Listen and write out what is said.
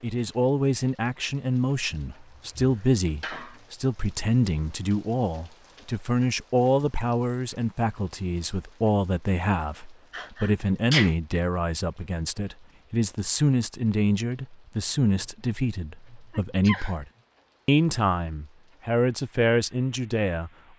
It is always in action and motion, still busy, still pretending to do all, to furnish all the powers and faculties with all that they have. But if an enemy dare rise up against it, it is the soonest endangered, the soonest defeated, of any part. Meantime, Herod's affairs in Judea